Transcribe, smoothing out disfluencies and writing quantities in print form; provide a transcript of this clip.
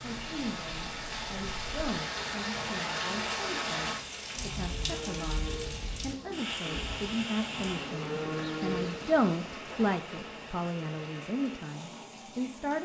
Anyway, I don't understand why sometimes it has such a lot, and other things didn't have anything, and I don't like it. Pollyanna lose any time. In starting